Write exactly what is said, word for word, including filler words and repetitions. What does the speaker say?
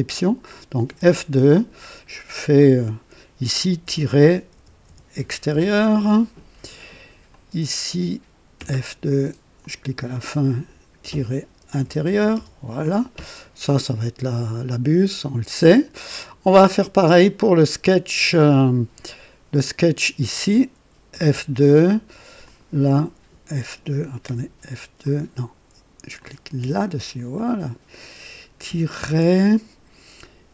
description. Donc F deux, je fais euh, ici tiret extérieur. Ici F deux, je clique à la fin, tiret intérieur. Voilà. Ça, ça va être la, la buse, on le sait. On va faire pareil pour le sketch. Euh, le sketch ici. F deux. Là, F deux. Attendez, F deux. Non. Je clique là-dessus. Voilà. Tiret.